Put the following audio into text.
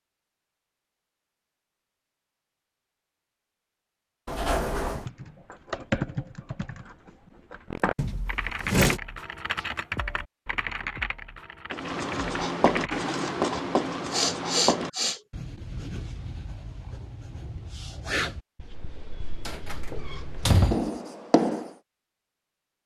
(no speech)